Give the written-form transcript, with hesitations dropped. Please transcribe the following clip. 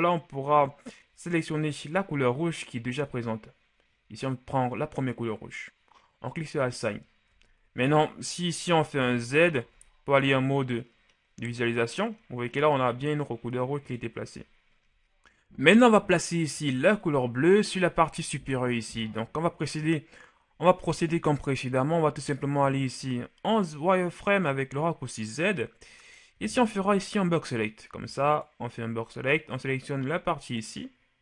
Là, on pourra sélectionner la couleur rouge qui est déjà présente. Ici, on prend la première couleur rouge. On clique sur Assign. Maintenant, si ici on fait un Z pour aller en mode de visualisation, vous voyez que là, on a bien une couleur rouge qui a été placée. Maintenant, on va placer ici la couleur bleue sur la partie supérieure ici. Donc, on va procéder comme précédemment. On va tout simplement aller ici en wireframe avec le raccourci Z. Ici, on fera ici un box select. Comme ça, on fait un box select. On sélectionne la partie ici.